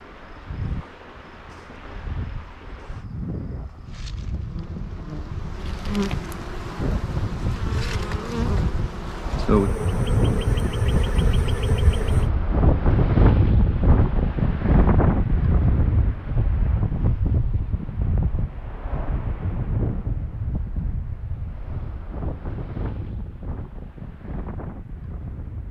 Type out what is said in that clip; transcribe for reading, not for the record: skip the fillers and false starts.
Slowly.